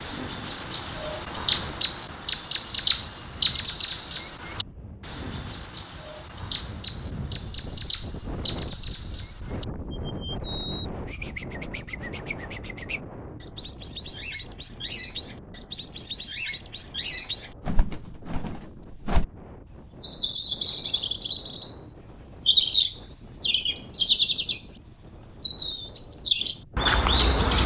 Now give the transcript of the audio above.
(no speech)